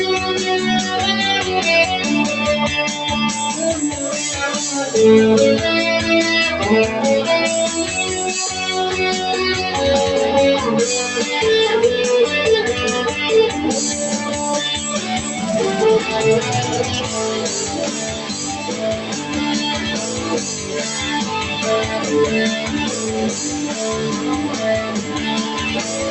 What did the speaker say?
(no speech)